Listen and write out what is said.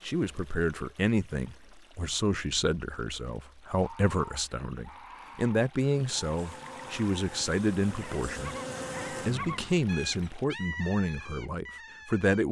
She was prepared for anything, or so she said to herself, however astounding. And that being so, she was excited in proportion, as became this important morning of her life, for that it